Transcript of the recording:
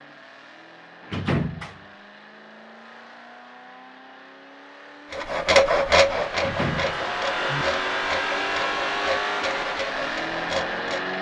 (no speech)